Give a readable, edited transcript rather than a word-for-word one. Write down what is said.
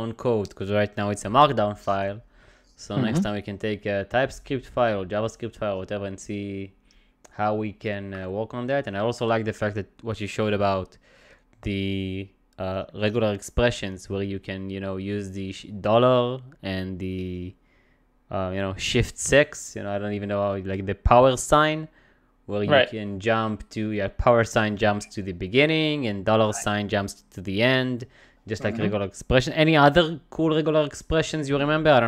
on code, because right now it's a markdown file. So next time we can take a TypeScript file or JavaScript file or whatever and see how we can work on that. And I also like the fact that what you showed about the regular expressions where you can, use the dollar and the, shift 6, I don't even know how, like the power sign, where you can jump to, power sign jumps to the beginning and dollar sign jumps to the end, just like regular expression. Any other cool regular expressions you remember? I don't